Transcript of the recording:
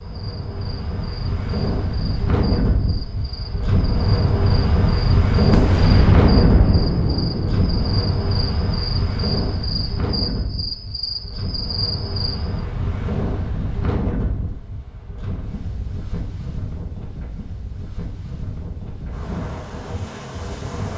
(no speech)